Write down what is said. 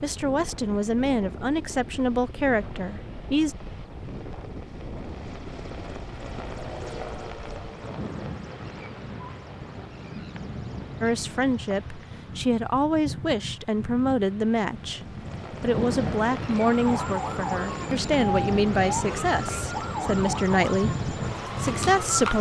Mr. Weston was a man of unexceptionable character. He's... friendship, she had always wished and promoted the match. But it was a black morning's work for her. I understand what you mean by success, said Mr. Knightley. Success,